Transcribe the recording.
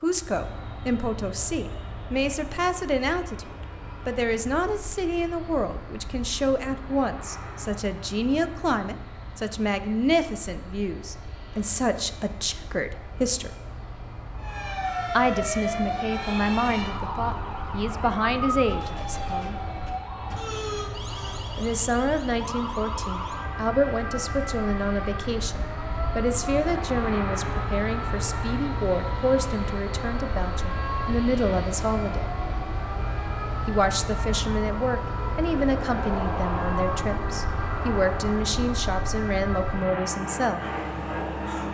Cusco, in Potosi, may surpass it in altitude, but there is not a city in the world which can show at once such a genial climate, such magnificent views, and such a checkered history. I dismissed Mackay from my mind with the thought, he is behind his age, I suppose. In the summer of 1914, Albert went to Switzerland on a vacation, but his fear that Germany was preparing for speedy war forced him to return to Belgium in the middle of his holiday. He watched the fishermen at work and even accompanied them on their trips. He worked in machine shops and ran locomotives himself.